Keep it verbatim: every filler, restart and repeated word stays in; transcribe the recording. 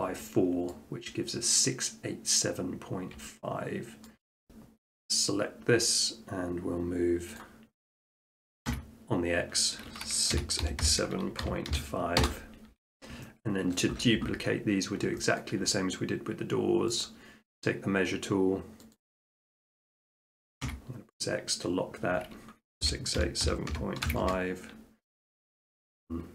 by four, which gives us six eighty-seven point five. Select this and we'll move on the X six eighty-seven point five. And then to duplicate these, we'll do exactly the same as we did with the doors. Take the measure tool, press X to lock that, six eighty-seven point five.